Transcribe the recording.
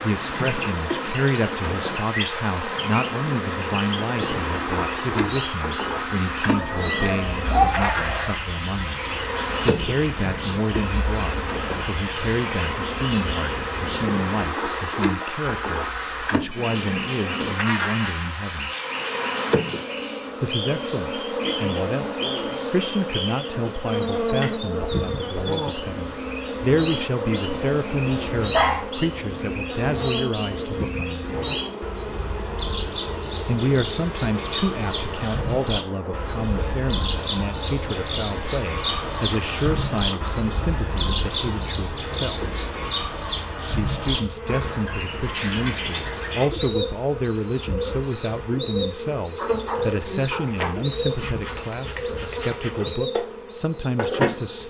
The express image carried up to his Father's house not only the divine life he had brought hither with him when he came to obey and submit and suffer among us, he carried that more than he brought, for he carried back the human heart, the human life, the human character, which was and is a new wonder in heaven. This is excellent, and what else? Christian could not tell Pliable fast enough about the glories of heaven. There we shall be with seraphim and cherubim, creatures that will dazzle your eyes to look on. And we are sometimes too apt to count all that love of common fairness and that hatred of foul play as a sure sign of some sympathy with the hated truth itself. See students destined for the Christian ministry, also with all their religion so without root in themselves, that a session in an unsympathetic class, a skeptical book, sometimes just a